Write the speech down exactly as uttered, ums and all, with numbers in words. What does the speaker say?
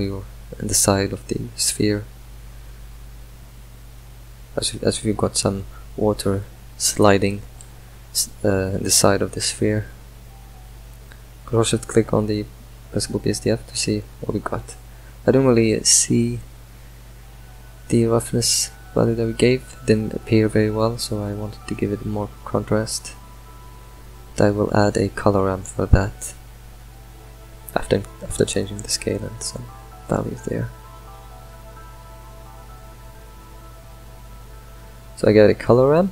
and the side of the sphere, as if, as if you've got some water sliding uh, the side of the sphere. Control Shift click on the pressable P S D F to see what we got. I don't really see the roughness value that we gave, didn't appear very well, so I wanted to give it more contrast. I will add a color ramp for that after after changing the scale and some values there. So I get a color ramp,